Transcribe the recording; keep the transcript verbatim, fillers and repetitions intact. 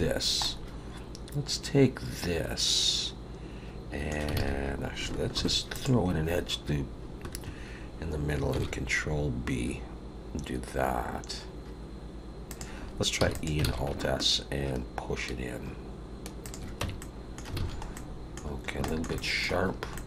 this. Let's take this, and actually let's just throw in an edge loop in the middle and Control B. Do that. Let's try E and Alt S and push it in. Okay, a little bit sharp.